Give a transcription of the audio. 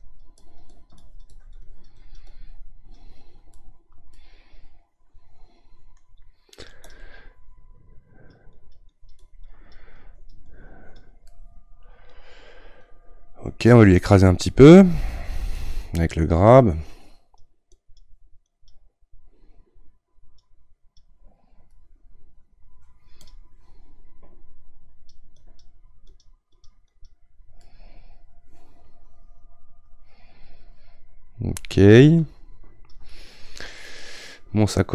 Ok, on va lui écraser un petit peu avec le grab. Ok. Bon, ça